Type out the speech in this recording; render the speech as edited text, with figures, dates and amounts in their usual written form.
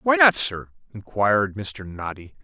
"Why not, sir?" inquired Mr. Noddy.